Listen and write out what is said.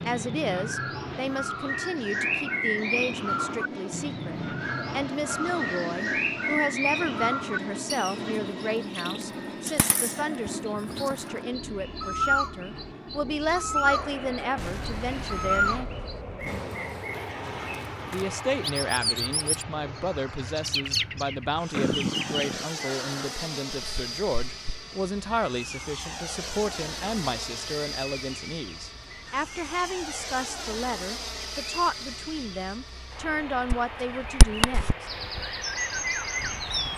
As it is, they must continue to keep the engagement strictly secret, and Miss Milroy, who has never ventured herself near the great house since the thunderstorm forced her into it for shelter, will be less likely than ever to venture there next. The estate near Aberdeen, which my brother possesses by the bounty of his great uncle independent of Sir George, was entirely sufficient to support him and my sister in elegance and ease. After having discussed the letter, the talk between them turned on what they were to do next.